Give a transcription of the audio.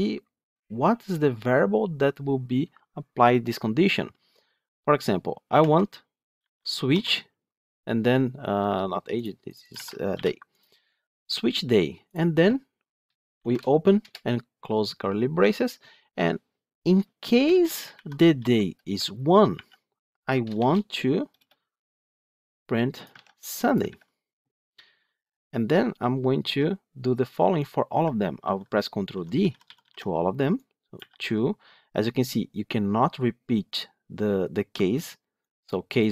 what is the variable that will be applied this condition. For example, I want switch and then not age, this is day, switch day, and then we open and close curly braces, and in case the day is 1, I want to print Sunday. And then I'm going to do the following for all of them. I'll press Ctrl D to all of them. So 2. As you can see, you cannot repeat the case. So case